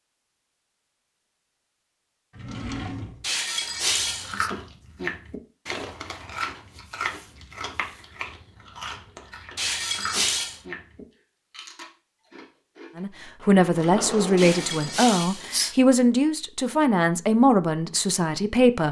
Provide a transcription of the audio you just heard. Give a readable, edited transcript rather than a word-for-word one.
Who nevertheless was related to an earl, he was induced to finance a moribund society paper.